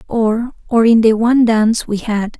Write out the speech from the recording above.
or in the one dance we had.